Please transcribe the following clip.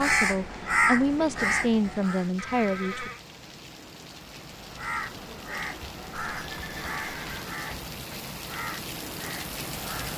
possible, and we must abstain from them entirely.